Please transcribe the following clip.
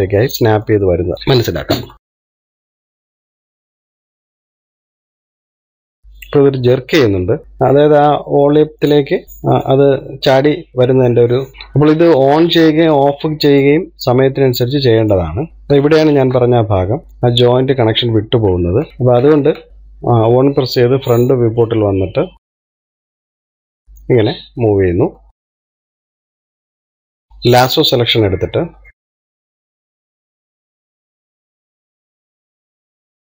Snap ചെയ്ത് വരുന്നത് മനസ്സിലാക്കാം. ഇപ്പോൾ ഇതൊരു ജെർക്ക് ചെയ്യുന്നുണ്ട്, അതായത് ആ വോളിയത്തിലേക്ക് അത് ചാടി വരുന്നതിൻ്റെ ഒരു. അപ്പോൾ ഇത് ഓൺ ചെയ്യുകയും ഓഫ് ചെയ്യുകയും സമയത്തിനനുസരിച്ച് ചെയ്യേണ്ടതാണ്. ഇവിടെയാണ് ഞാൻ പറഞ്ഞ ആ ഭാഗം, ആ ജോയിന്റ് കണക്ഷൻ വിട്ടുപോകുന്നത്. അപ്പോൾ അതുകൊണ്ട് ഓൺ പ്രസ് ചെയ്ത് ഫ്രണ്ട് വ്യൂ പോർട്ടിൽ വന്നിട്ട് ഇങ്ങനെ മൂവ് ചെയ്യുന്നു. ലാസോ സെലക്ഷൻ എടുത്തിട്ട്